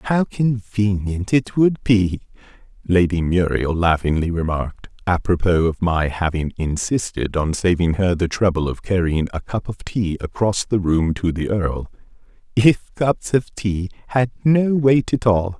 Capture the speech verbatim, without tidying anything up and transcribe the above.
"How convenient it would be," Lady Muriel laughingly remarked, apropos of my having insisted on saving her the trouble of carrying a cup of tea across the room to the Earl, "if cups of tea had no weight at all.